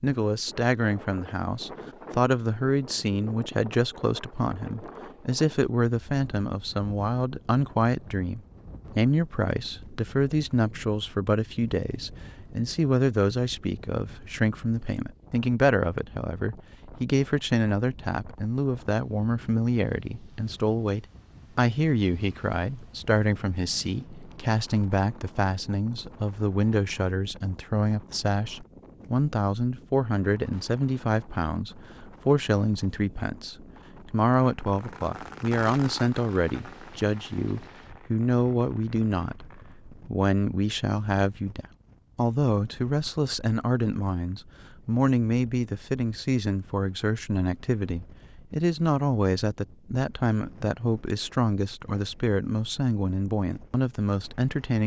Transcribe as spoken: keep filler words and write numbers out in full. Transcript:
Nicholas, staggering from the house, thought of the hurried scene which had just closed upon him, as if it were the phantom of some wild, unquiet dream. "Name your price, defer these nuptials for but a few days, and see whether those I speak of shrink from the payment." Thinking better of it, however, he gave her chin another tap in lieu of that warmer familiarity, and stole away. "I hear you," he cried, starting from his seat, casting back the fastenings of the window shutters and throwing up the sash. One thousand four hundred and seventy-five pounds, four shillings and threepence. Tomorrow at twelve o'clock. We are on the scent already, judge you, who know what we do not, when we shall have you down. Although, to restless and ardent minds, morning may be the fitting season for exertion and activity, it is not always at the, that time that hope is strongest or the spirit most sanguine and buoyant. One of the most entertaining